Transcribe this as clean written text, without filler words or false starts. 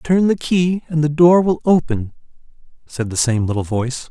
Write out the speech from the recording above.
"Turn the key and the door will open," said the same little voice.